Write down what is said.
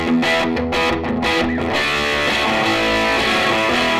(no speech)